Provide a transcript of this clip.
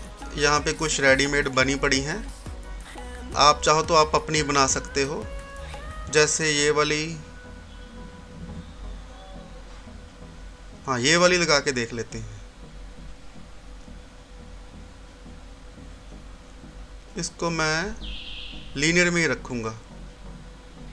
यहाँ पे कुछ रेडीमेड बनी पड़ी हैं, आप चाहो तो आप अपनी बना सकते हो। जैसे ये वाली, हाँ ये वाली लगा के देख लेते हैं। इसको मैं लीनियर में ही रखूँगा।